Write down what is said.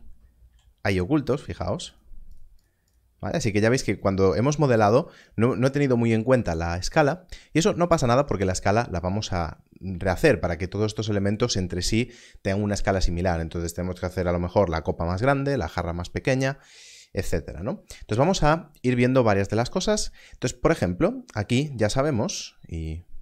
hay ocultos, fijaos. ¿Vale? Así que ya veis que cuando hemos modelado no he tenido muy en cuenta la escala, y eso no pasa nada porque la escala la vamos a rehacer para que todos estos elementos entre sí tengan una escala similar. Entonces tenemos que hacer a lo mejor la copa más grande, la jarra más pequeña, etcétera, ¿no? Entonces vamos a ir viendo varias de las cosas. Entonces, por ejemplo, aquí ya sabemos, y